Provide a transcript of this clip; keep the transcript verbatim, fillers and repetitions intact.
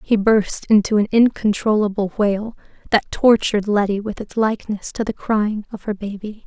he burst into an incontrollable wail that tortured Letty with its likeness to the crying of her baby.